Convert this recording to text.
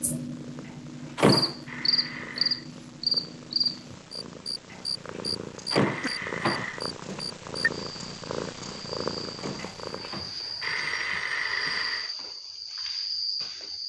(no speech)